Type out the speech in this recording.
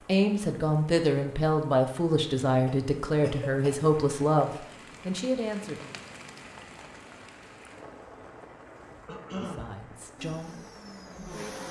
Ames had gone thither impelled by a foolish desire to declare to her his hopeless love, and she had answered him. Besides, John